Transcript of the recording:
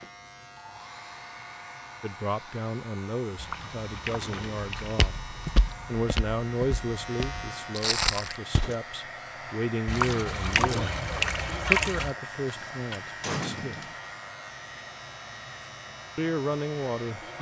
It dropped down unnoticed about a dozen yards off, and was now noiselessly, with slow, cautious steps, wading nearer and nearer. It took her at the first glance for a skiff. Clear running water,